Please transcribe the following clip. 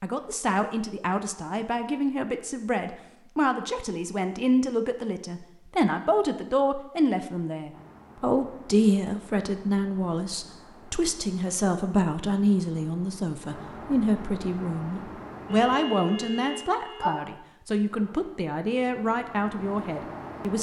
I got the sow into the outer sty by giving her bits of bread, while the Chatterleys went in to look at the litter. Then I bolted the door and left them there." "Oh dear," fretted Nan Wallace, twisting herself about uneasily on the sofa in her pretty room. "Well, I won't, and that's flat, Cloudy, so you can put the idea right out of your head.